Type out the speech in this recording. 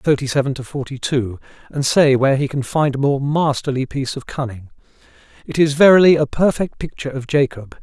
37-42, and say where he can find a more masterly piece of cunning. It is verily a perfect picture of Jacob,